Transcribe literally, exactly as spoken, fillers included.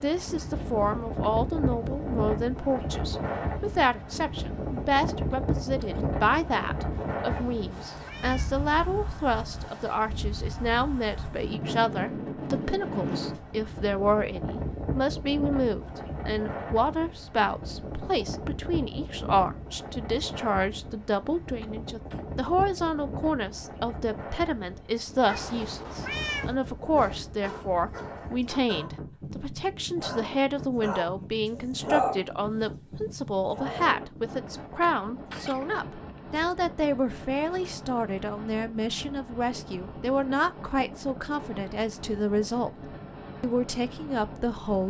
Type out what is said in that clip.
This is the form of all the noble northern porches, without exception, best represented by that of Rheims. As the lateral thrust of the arches is now met by each other, the pinnacles, if there were any, must be removed, and water–spouts placed between each arch to discharge the double drainage. The horizontal cornice of the pediment is thus useless, and of course, therefore, retained, the protection to the head of the window being constructed on the principle of a hat with its crown sewn up. Now that they were fairly started on their mission of rescue, they were not quite so confident as to the result. They were taking up the whole